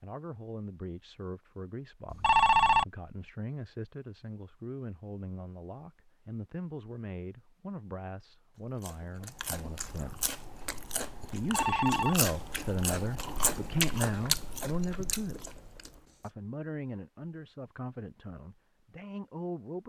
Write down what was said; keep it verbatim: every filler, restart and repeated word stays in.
An auger hole in the breech served for a grease box. A cotton string assisted a single screw in holding on the lock, and the thimbles were made, one of brass, one of iron, and one of tin. "He used to shoot well," said another, "but can't now, nor never could." Often muttering in an under self-confident tone, "Dang old roper